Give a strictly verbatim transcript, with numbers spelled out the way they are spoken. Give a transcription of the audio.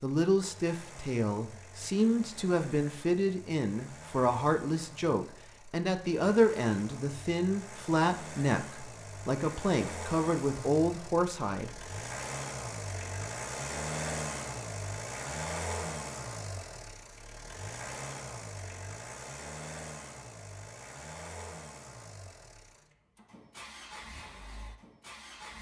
The little stiff tail seemed to have been fitted in for a heartless joke, and at the other end the thin, flat neck, like a plank covered with old horsehide.